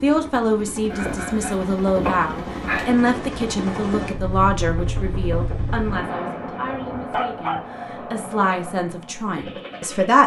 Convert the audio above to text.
The old fellow received his dismissal with a low bow, and left the kitchen with a look at the lodger which revealed, unless I was entirely mistaken, a sly sense of triumph. As for that,